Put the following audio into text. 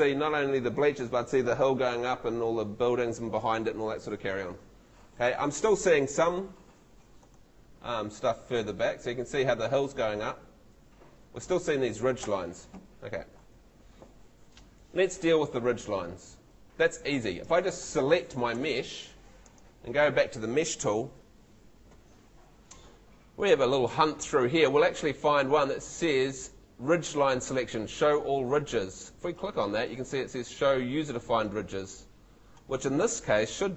see not only the bleachers, but see the hill going up and all the buildings and behind it and all that sort of carry on. Okay, I'm still seeing some stuff further back, so you can see how the hill's going up. We're still seeing these ridge lines. Okay, let's deal with the ridge lines. That's easy. If I just select my mesh and go back to the mesh tool, we have a little hunt through here. We'll actually find one that says ridgeline selection, show all ridges. If we click on that, you can see it says show user-defined ridges, which in this case should